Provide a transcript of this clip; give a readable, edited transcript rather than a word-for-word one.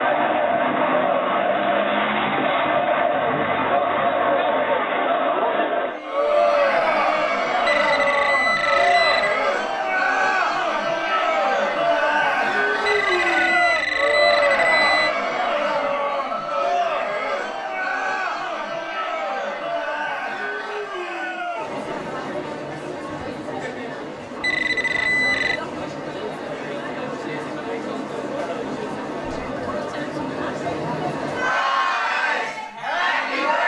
(no speech)